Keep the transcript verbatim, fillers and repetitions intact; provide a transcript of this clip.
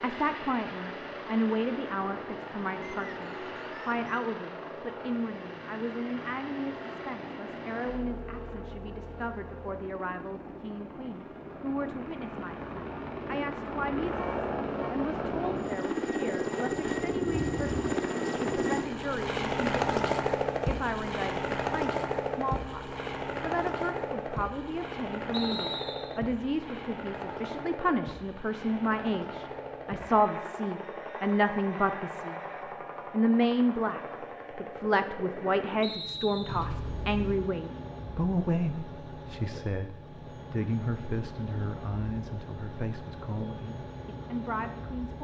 I sat quietly and awaited the hour fixed for my departure. Quiet outwardly, but inwardly I was in an agony of suspense lest Arowhena's absence should be discovered before the arrival of the king and queen, who were to witness my descent. I asked why measles, and was told that there was a fear lest extenuating circumstances should prevent a jury from convicting me if I were indicted for typhus, smallpox, or that a verdict would probably be obtained for measles, a disease which could be sufficiently punished in a person of my age. I saw the sea, and nothing but the sea. In the main black, but flecked with white heads of storm-tossed, angry waves. "Go away," she said, digging her fist into her eyes until her face was cold again. And bribed the queen's